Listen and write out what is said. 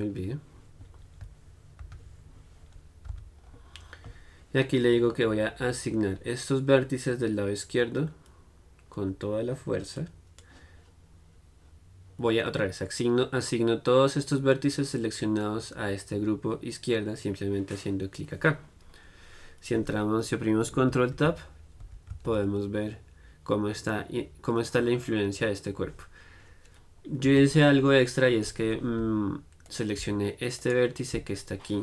B. Y aquí le digo que voy a asignar estos vértices del lado izquierdo con toda la fuerza. Voy a otra vez asigno todos estos vértices seleccionados a este grupo izquierda simplemente haciendo clic acá. Si entramos y oprimimos Control Tab, podemos ver cómo está la influencia de este cuerpo. Yo hice algo extra y es que seleccioné este vértice que está aquí